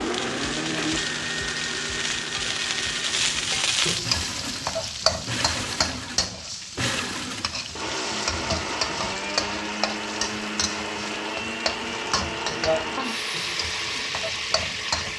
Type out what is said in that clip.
(no speech)